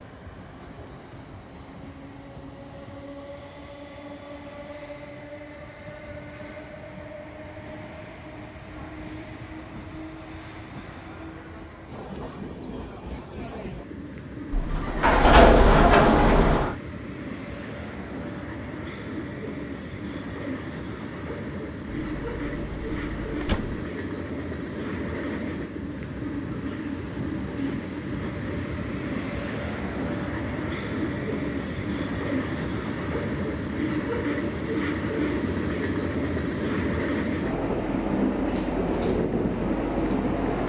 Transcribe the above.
(no speech)